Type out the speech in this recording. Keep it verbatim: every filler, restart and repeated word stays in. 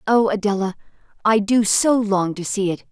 Oh, Adela, I do so long to see it.